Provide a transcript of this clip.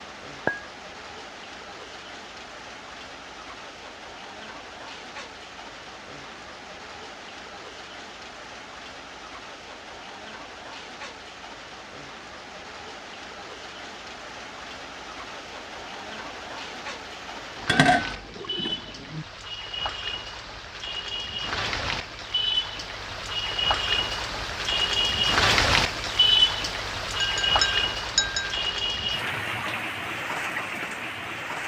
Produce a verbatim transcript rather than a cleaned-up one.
(no speech)